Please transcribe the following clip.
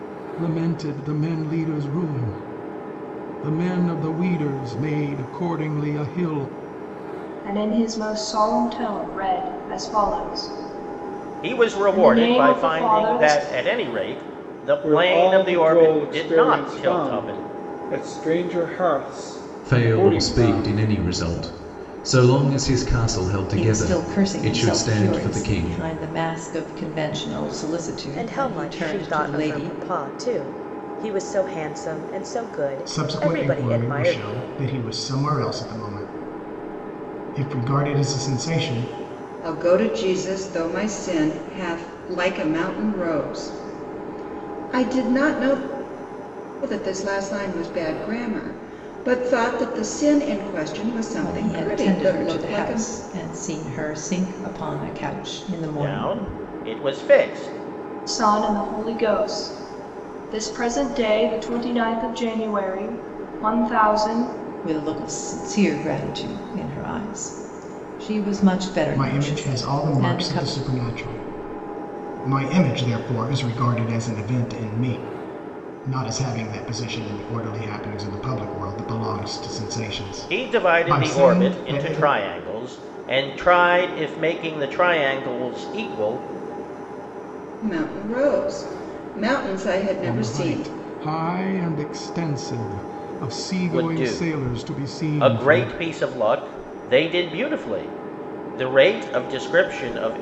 lamented the men leaders' ruin. The men of the Weders made accordingly a hill, and in his most solemn tone read as follows. He was rewarded by finding that, at any rate, the plane of the orbit did not tilt up it. That stranger hearths failed or speed in any result. So long as his castle held together, it should stand for the king. Behind the mask of conventional solicitude, and how much she thought of her papa, too. He was so handsome and so good. Subsequent inquiry will show that he was somewhere else at the moment. If regarded as a sensation, I'll go to Jesus, though my sin hath like a mountain rose. I did not know that this last line was bad grammar, but thought that the sin in question was something pretty that looked like and seen her sink upon a couch in the morning. Down, it was fixed. Son and the Holy Ghost. This present day, the 29th of January, 1000, with a look of sincere gratitude in her eyes. She was much better. My image has all the marks of the supernatural. My image, therefore, is regarded as an event in me, not as having that position in the orderly happenings in the public world that belongs to sensations. He divided the orbit into triangles, and tried if making the triangles equal. Mountain rose. Mountains I had never seen. High and extensive, of sea-going sailors to be seen. A great piece of luck. They did beautifully. The rate of description of